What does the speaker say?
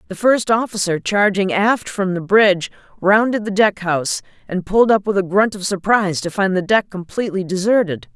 The first officer, charging aft from the bridge, rounded the deck house and pulled up with a grunt of surprise to find the deck completely deserted.